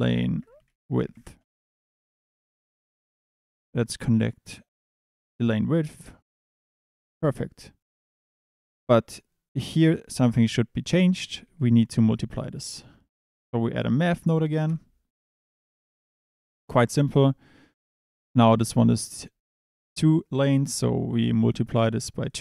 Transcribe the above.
lane width. Let's connect the lane width. Perfect. But here something should be changed. We need to multiply this. So we add a math node again. Quite simple. Now this one is 2 lanes, so we multiply this by 2.